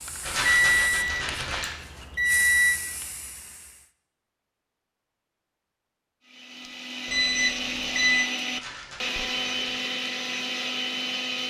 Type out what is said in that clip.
(no speech)